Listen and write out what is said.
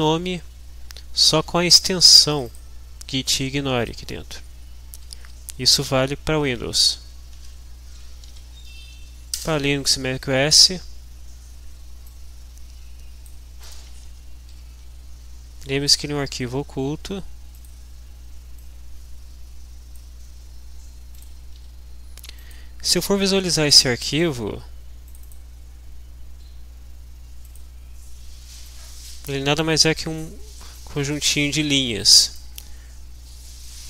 nome só com a extensão git ignore aqui dentro. Isso vale para Windows. Para Linux e macOS, lembre-se que ele é um arquivo oculto. Se eu for visualizar esse arquivo, ele nada mais é que um conjuntinho de linhas.